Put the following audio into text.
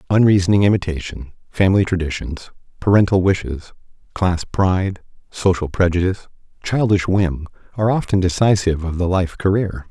unreasoning imitation, family traditions, parental wishes, class pride, social prejudice, childish whim are often decisive of the life career.